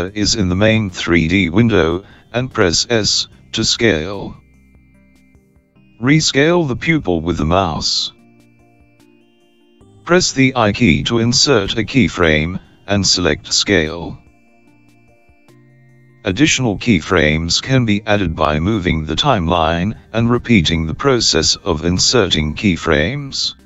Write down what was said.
is in the main 3D window, and press S to scale. Rescale the pupil with the mouse. Press the I key to insert a keyframe, and select Scale. Additional keyframes can be added by moving the timeline and repeating the process of inserting keyframes.